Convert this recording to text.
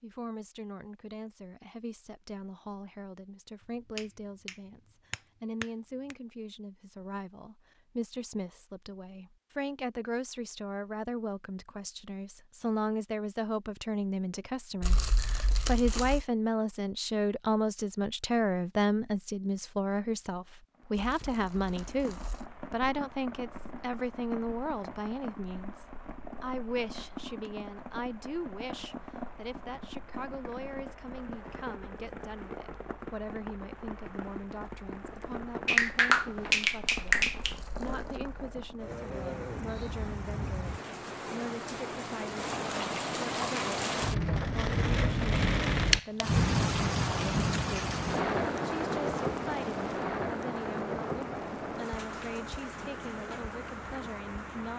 Before Mr. Norton could answer, a heavy step down the hall heralded Mr. Frank Blaisdell's advance, and in the ensuing confusion of his arrival, Mr. Smith slipped away. Frank at the grocery store rather welcomed questioners, so long as there was the hope of turning them into customers. But his wife and Millicent showed almost as much terror of them as did Miss Flora herself. "We have to have money, too, but I don't think it's everything in the world by any means. I wish," she began, "I do wish that if that Chicago lawyer is coming, he'd come and get done with it." Whatever he might think of the Mormon doctrines, upon that one point he was inflexible. Not the Inquisition of Seville, nor the German vendors, nor the secret societies of the nothing She's just excited, as any young girl would be, and I'm afraid she's taking a little wicked pleasure in not